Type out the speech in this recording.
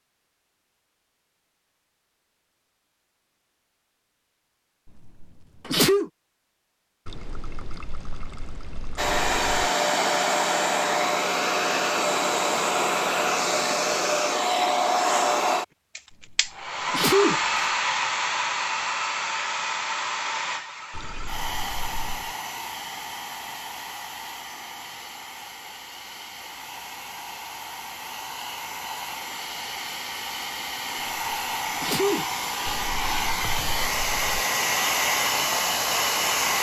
(no speech)